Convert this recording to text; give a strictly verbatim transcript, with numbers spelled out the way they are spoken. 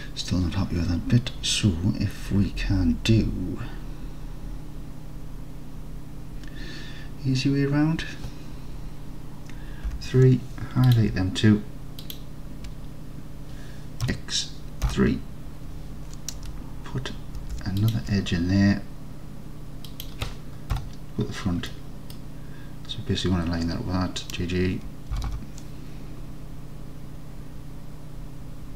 Still not happy with that bit, so if we can do easy way around, three, highlight them two, X three, put another edge in there, put the front, so basically want to line that up with that, G G.